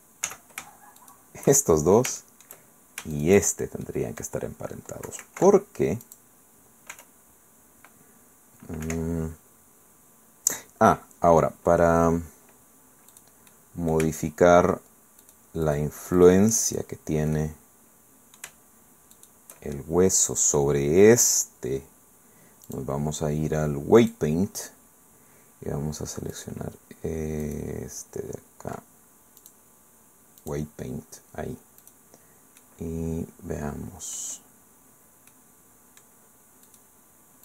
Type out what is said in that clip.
estos dos y este tendrían que estar emparentados. ¿Por qué? Ahora, para modificar la influencia que tiene el hueso sobre este, nos vamos a ir al Weight Paint y vamos a seleccionar este de acá, Weight Paint, ahí, y veamos.